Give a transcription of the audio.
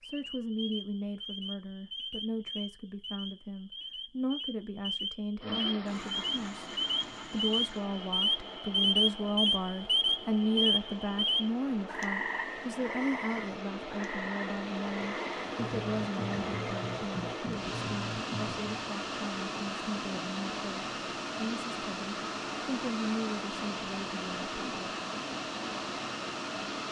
Search was immediately made for the murderer, but no trace could be found of him, nor could it be ascertained how he had entered the house. The doors were all locked, the windows were all barred, and neither at the back nor in the front was there any outlet left open whereby a man, if it was a man who had done it, could be seen as 8 o'clock time in the temple of the new court, and Mrs. Tubby, thinking he knew where the saint lay to the